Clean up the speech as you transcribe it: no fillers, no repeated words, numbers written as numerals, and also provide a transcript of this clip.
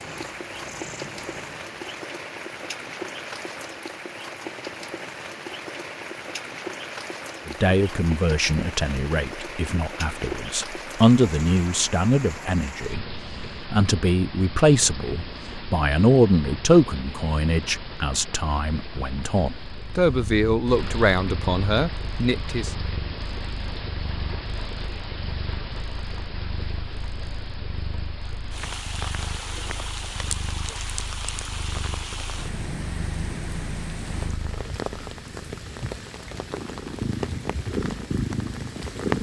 Day of conversion at any rate, if not afterwards, under the new standard of energy, and to be replaceable by an ordinary token coinage as time went on. D'Urberville looked round upon her, nipped his...